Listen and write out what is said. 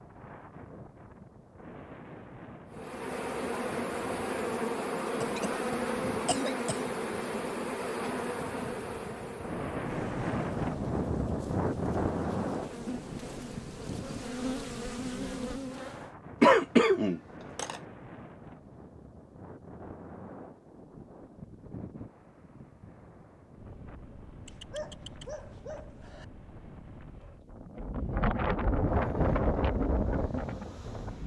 (no speech)